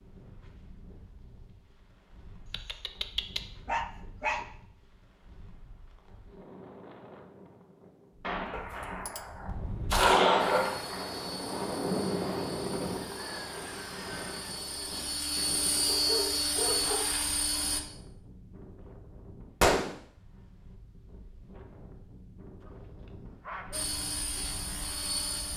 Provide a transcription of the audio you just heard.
(no speech)